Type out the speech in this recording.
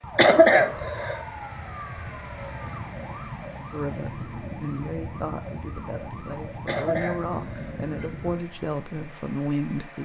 river. And Ray thought it would be the best place, but there were no rocks, and it avoided shelter from wind, heat,